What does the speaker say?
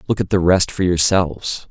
Look at the rest for yourselves.